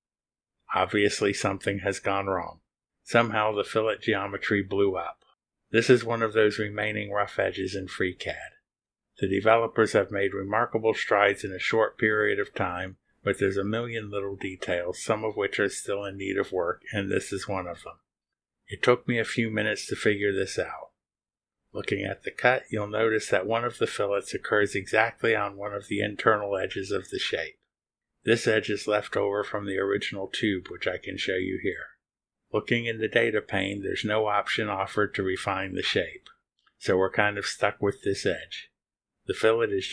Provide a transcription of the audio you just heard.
Obviously something has gone wrong. Somehow the fillet geometry blew up. This is one of those remaining rough edges in FreeCAD. The developers have made remarkable strides in a short period of time, but there's a million little details, some of which are still in need of work, and this is one of them. It took me a few minutes to figure this out. Looking at the cut, you'll notice that one of the fillets occurs exactly on one of the internal edges of the shape. This edge is left over from the original tube, which I can show you here. Looking in the data pane, there's no option offered to refine the shape, so we're kind of stuck with this edge. The fillet is